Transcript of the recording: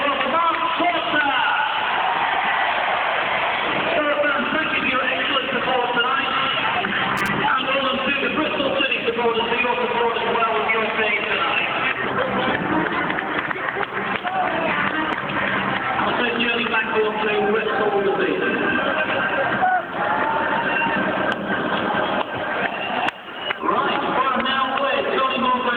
(no speech)